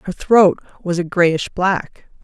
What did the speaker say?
Her throat was a grayish black.